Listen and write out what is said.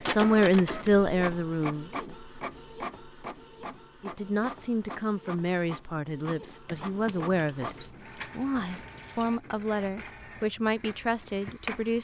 somewhere in the still air of the room. It did not seem to come from Mary's parted lips, but he was aware of it. Why? Form of letter, which might be trusted to produce